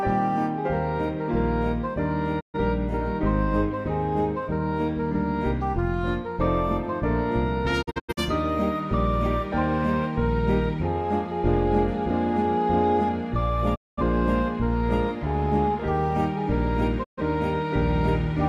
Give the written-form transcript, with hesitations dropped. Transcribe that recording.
(no speech)